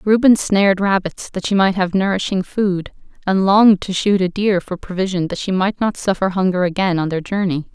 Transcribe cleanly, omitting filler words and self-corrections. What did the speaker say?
Reuben snared rabbits that she might have nourishing food, and longed to shoot a deer for provision that she might not suffer hunger again on their journey.